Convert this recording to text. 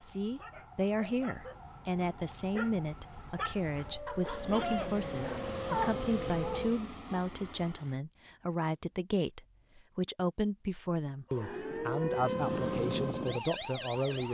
See, they are here. And at the same minute, a carriage with smoking horses, accompanied by 2 mounted gentlemen, arrived at the gate, which opened before them. And as applications for the doctor are only